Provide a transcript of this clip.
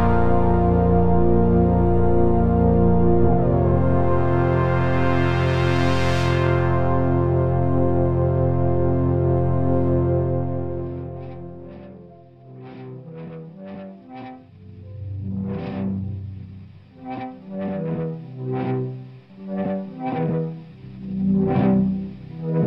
(no speech)